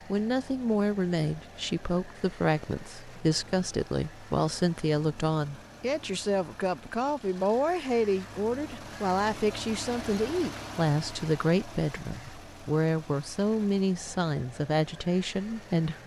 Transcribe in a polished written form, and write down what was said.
When nothing more remained, she poked the fragments disgustedly while Cynthia looked on. "Get yourself a cup of coffee, boy," Haiti ordered, "while I fix you something to eat." Last to the great bedroom, where were so many signs of agitation and